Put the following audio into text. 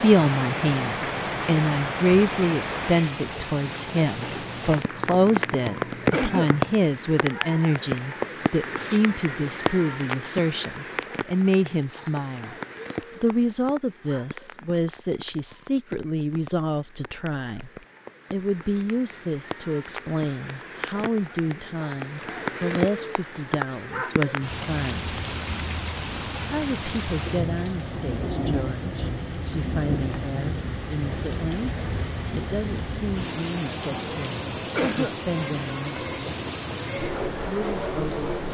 feel my hand, and I gravely extended it towards him, but closed it upon his with an energy that seemed to disprove the assertion, and made him smile. The result of this was that she secretly resolved to try. It would be useless to explain how in due time the last $50 was inside. "How do people get on the stage, George?" she finally asked innocently. "It doesn't seem to me such a spend the night." Little Odie